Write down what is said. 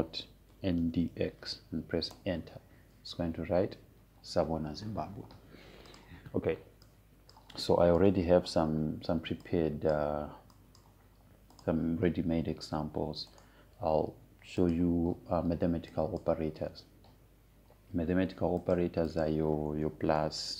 NDX and press enter. It's going to write Savona Zimbabwe. Okay, so I already have some prepared, some ready-made examples. I'll show you mathematical operators. Mathematical operators are your plus,